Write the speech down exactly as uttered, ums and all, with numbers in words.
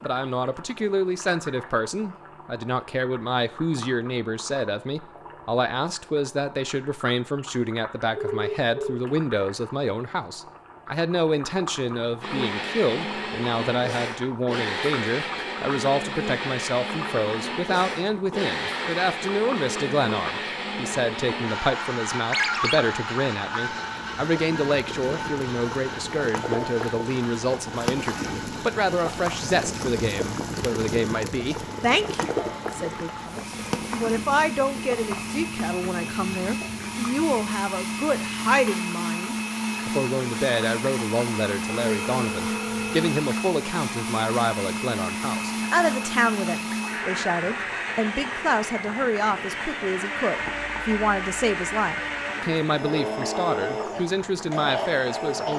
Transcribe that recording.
but I am not a particularly sensitive person. I do not care what my who's your neighbors said of me. All I asked was that they should refrain from shooting at the back of my head through the windows of my own house. I had no intention of being killed, and now that I had due warning of danger, I resolved to protect myself from foes without and within. Good afternoon, Mister Glenarm, he said, taking the pipe from his mouth, the better to grin at me. I regained the lakeshore, feeling no great discouragement over the lean results of my interview, but rather a fresh zest for the game, whatever the game might be. Thank you, said Big Carl. But if I don't get any sea cattle when I come there, you will have a good hiding mind. Before going to bed, I wrote a long letter to Larry Donovan, giving him a full account of my arrival at Glenarm House. Out of the town with him, they shouted, and Big Klaus had to hurry off as quickly as he could, if he wanted to save his life. Came, I believe, from Stoddard, whose interest in my affairs was only